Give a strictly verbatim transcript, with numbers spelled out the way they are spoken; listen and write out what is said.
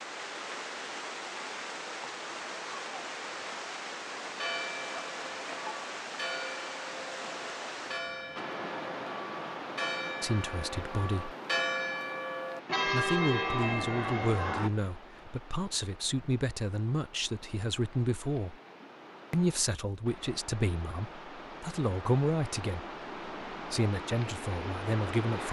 Interested body. Nothing will please all the world, you know, but parts of it suit me better than much that he has written before. When you've settled which it's to be, ma'am, that'll all come right again. Seeing that gentlefolk like them have given up